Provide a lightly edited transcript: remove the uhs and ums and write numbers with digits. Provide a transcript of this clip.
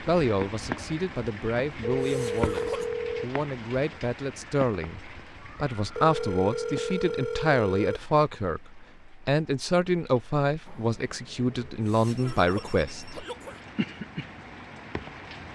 Balliol was succeeded by the brave William Wallace, who won a great battle at Stirling, but was afterwards defeated entirely at Falkirk, and in 1305 was executed in London by request.